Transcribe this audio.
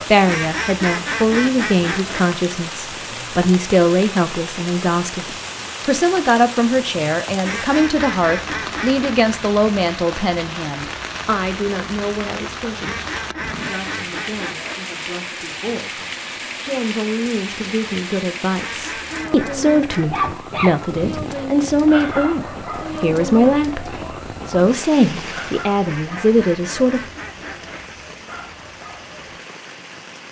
Faria had now fully regained his consciousness, but he still lay helpless and exhausted. Priscilla got up from her chair and, coming to the hearth, leaned against the low mantel, pen in hand. I do not know what I was thinking. Knocking again is a bluff before. James only means to give me good advice. It served me, melted it, and so made oil. Here is my lamp. So saying, the abbey exhibited a sort of